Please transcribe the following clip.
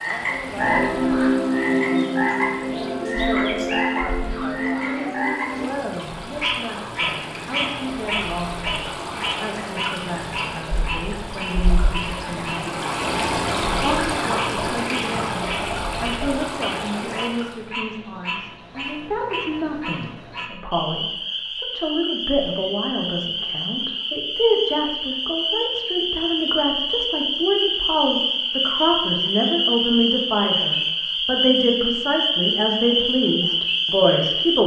Polly, such a little bit of a while doesn't count. It did, Jasper. Go right straight down in the grass, just like Boyd and Polly. The Croppers never openly defied her, but they did precisely as they pleased. Boys, keep away.